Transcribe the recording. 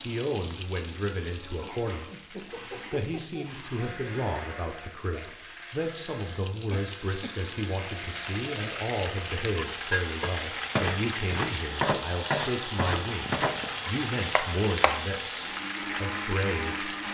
He owned, when driven into a corner, that he seemed to have been wrong about the crew, that some of them were as brisk as he wanted to see, and all had behaved fairly well. When you came in here, I'll stake my wins, you meant more than this. Afraid!